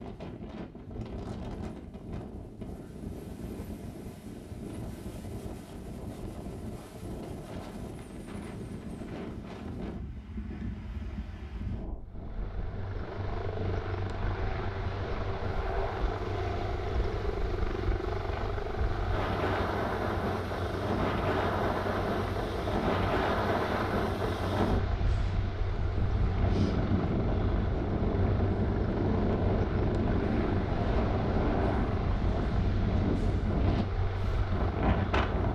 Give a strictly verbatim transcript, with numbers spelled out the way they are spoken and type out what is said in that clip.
(no speech)